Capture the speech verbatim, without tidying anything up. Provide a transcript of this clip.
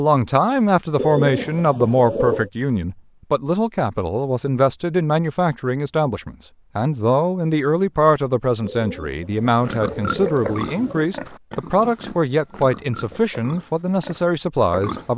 A long time after the formation of the more perfect union, but little capital was invested in manufacturing establishments, and though in the early part of the present century the amount had considerably increased, the products were yet quite insufficient for the necessary supplies of